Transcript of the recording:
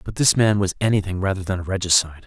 But this man was anything rather than a regicide.